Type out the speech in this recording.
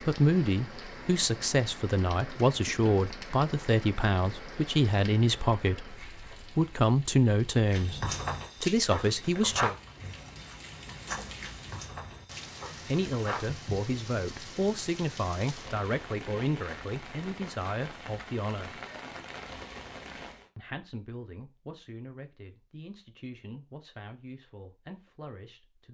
Kirkmoody, whose success for the night was assured by the £30 which he had in his pocket, would come to no terms. To this office he was checked. Any elector for his vote, or signifying, directly or indirectly, any desire of the honour. A handsome building was soon erected. The institution was found useful and flourished